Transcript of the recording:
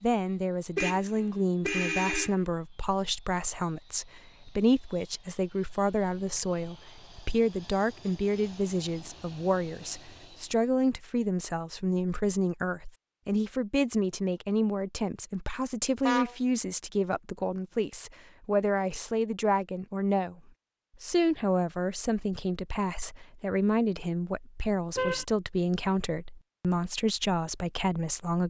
Then there was a dazzling gleam from a vast number of polished brass helmets, beneath which, as they grew farther out of the soil, appeared the dark and bearded visages of warriors, struggling to free themselves from the imprisoning earth. And he forbids me to make any more attempts, and positively refuses to give up the Golden Fleece, whether I slay the dragon or no. Soon, however, something came to pass that reminded him what perils were still to be encountered. The Monster's Jaws by Cadmus long ago.